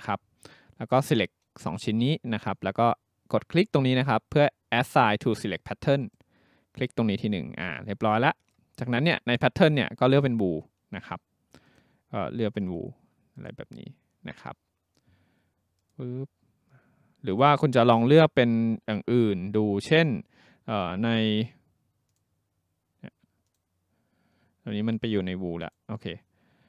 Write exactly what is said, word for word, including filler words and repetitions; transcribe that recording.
ครับแล้วก็ select สองชิ้นนี้นะครับแล้วก็กดคลิกตรงนี้นะครับเพื่อ assign to select pattern คลิกตรงนี้ทีหนึ่งอ่าเรียบร้อยแล้วจากนั้นเนี่ยใน pattern เนี่ยก็เลือกเป็น bool นะครับก็เลือกเป็น bool อะไรแบบนี้นะครับปึ๊บหรือว่าคุณจะลองเลือกเป็นอย่างอื่นดูเช่นในตอนนี้มันไปอยู่ใน bool แล้วโอเค